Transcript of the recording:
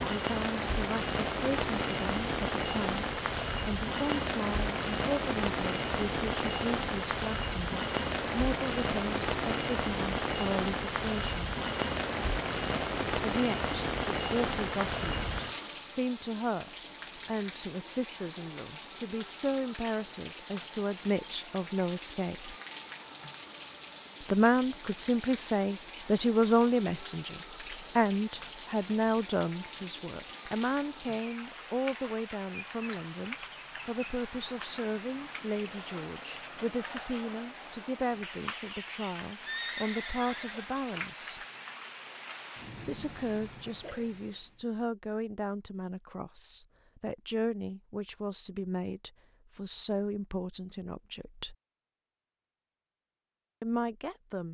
We found selected fruit for them at the time, and from small and opening gifts we featured vintage Glastonbury metal decals that could mark our visitations. And yet this awful document seemed to her, and to her sisters in law, to be so imperative as to admit of no escape. The man could simply say that he was only a messenger, and had now done his work. A man came all the way down from London for the purpose of serving Lady George with a subpoena to give evidence at the trial on the part of the Baroness. This occurred just previous to her going down to Manor Cross, that journey which was to be made for so important an object. "I might get them,"